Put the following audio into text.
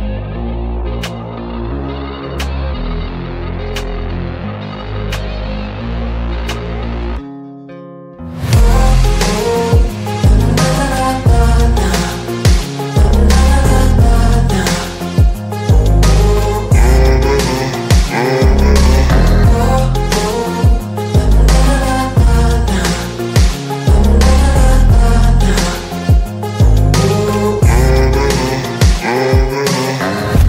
(no speech)